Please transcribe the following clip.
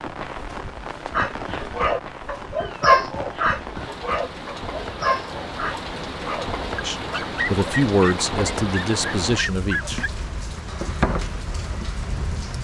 With a few words as to the disposition of each.